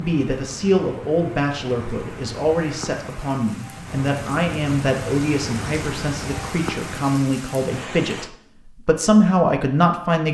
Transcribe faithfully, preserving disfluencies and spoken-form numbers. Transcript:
be that the seal of old bachelorhood is already set upon me, and that I am that odious and hypersensitive creature commonly called a fidget, but somehow I could not find the